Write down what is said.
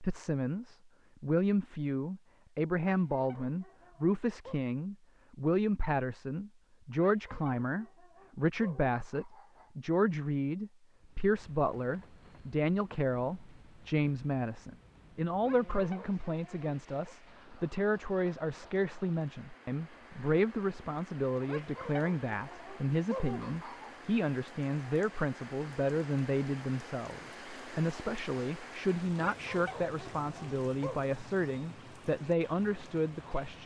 Fitzsimmons, William Few, Abraham Baldwin, Rufus King, William Patterson, George Clymer, Richard Bassett, George Reed, Pierce Butler, Daniel Carroll, James Madison. In all their present complaints against us, the territories are scarcely mentioned. Braved the responsibility of declaring that, in his opinion, he understands their principles better than they did themselves, and especially should he not shirk that responsibility by asserting that they understood the question